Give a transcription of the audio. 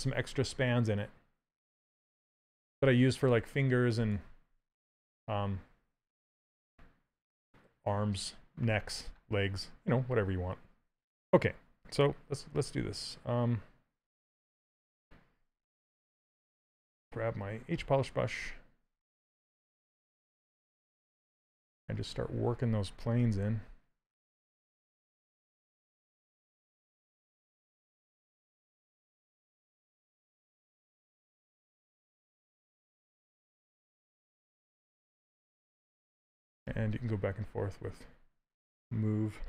some extra spans in it that I use for like fingers and arms, necks, legs, you know, whatever you want. Okay, so let's do this. Grab my H-polish brush and just start working those planes in. And you can go back and forth with move.